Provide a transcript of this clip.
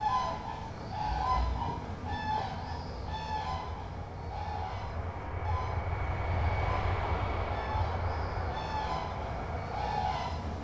(no speech)